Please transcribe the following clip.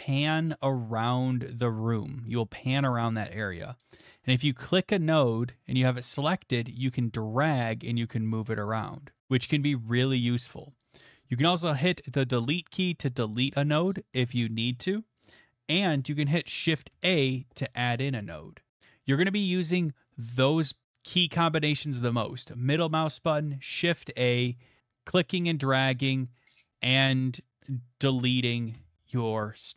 pan around the room. You'll pan around that area. And if you click a node and you have it selected, you can drag and you can move it around, which can be really useful. You can also hit the delete key to delete a node if you need to, and you can hit Shift-A to add in a node. You're going to be using those key combinations the most: middle mouse button, Shift-A, clicking and dragging, and deleting your